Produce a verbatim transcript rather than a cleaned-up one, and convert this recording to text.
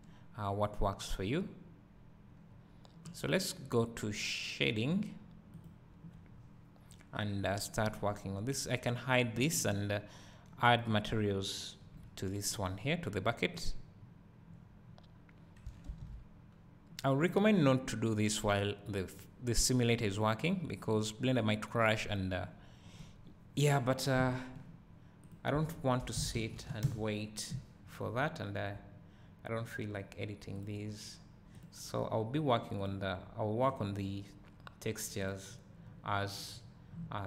uh, what works for you. So let's go to shading and uh, start working on this. I can hide this and uh, add materials to this one here, to the bucket. I would recommend not to do this while the, the simulator is working, because Blender might crash and uh, yeah, but uh, I don't want to sit and wait for that, and uh, I don't feel like editing these. So I'll be working on the, I'll work on the textures as, as